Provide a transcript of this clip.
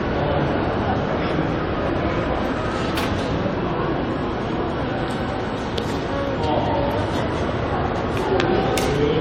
(no speech)